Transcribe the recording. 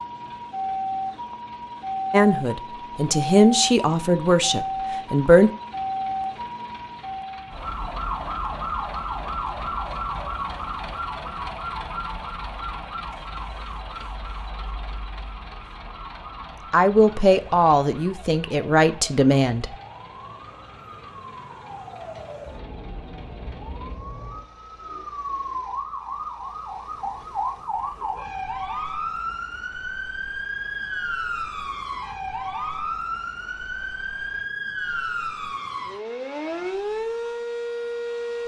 manhood, and to him she offered worship and burnt I will pay all that you think it right to demand.